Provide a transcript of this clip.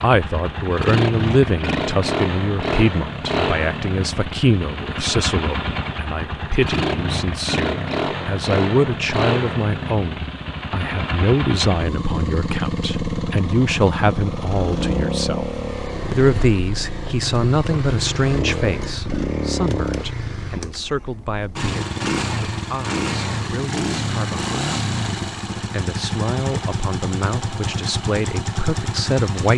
I thought you were earning a living in Tuscany or Piedmont by acting as Facchino or Cicero, and I pity you sincerely. As I would a child of my own, I have no design upon your account, and you shall have him all to yourself. Either of these, he saw nothing but a strange face, sunburnt, and encircled by a beard, with eyes brilliant as carbuncle, and a smile upon the mouth which displayed a perfect set of white